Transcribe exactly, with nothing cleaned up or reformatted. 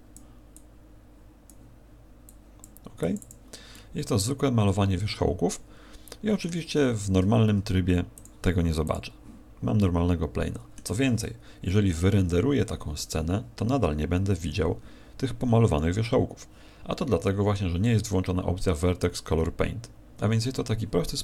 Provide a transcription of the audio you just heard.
OK. Jest to zwykłe malowanie wierzchołków i oczywiście w normalnym trybie tego nie zobaczę. Mam normalnego plane'a. Co więcej, jeżeli wyrenderuję taką scenę, to nadal nie będę widział tych pomalowanych wierzchołków. A to dlatego właśnie, że nie jest włączona opcja Vertex Color Paint. A więc jest to taki prosty